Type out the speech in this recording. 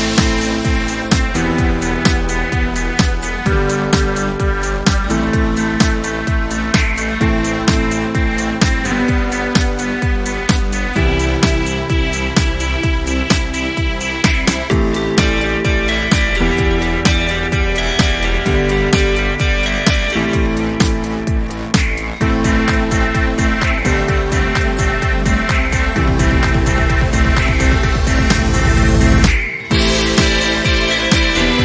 (no speech)